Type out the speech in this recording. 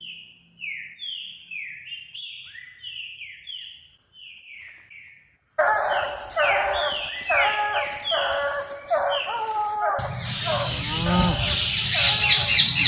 (no speech)